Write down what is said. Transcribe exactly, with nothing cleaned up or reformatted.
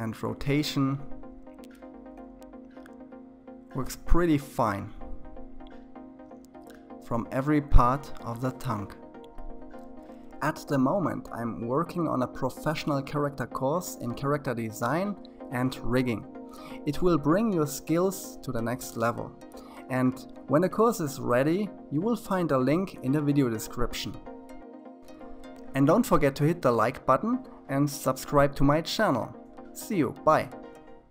And rotation works pretty fine from every part of the tank. At the moment I'm working on a professional character course in character design and rigging. It will bring your skills to the next level. And when the course is ready, you will find a link in the video description. And don't forget to hit the like button and subscribe to my channel. See you, bye!